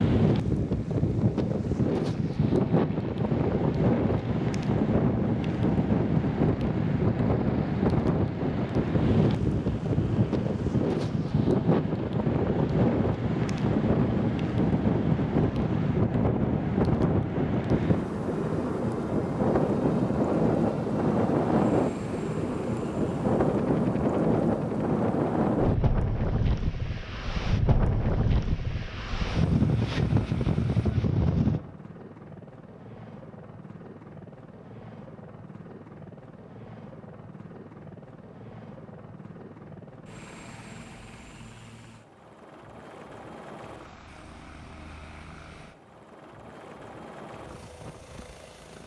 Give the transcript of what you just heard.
(no speech)